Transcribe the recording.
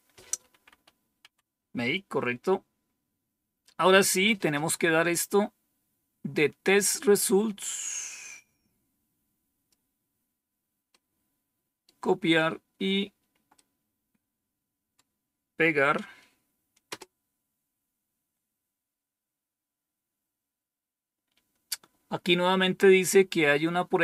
Make, correcto. Ahora sí, tenemos que dar esto de test results. Copiar y pegar. Aquí nuevamente dice que hay una prueba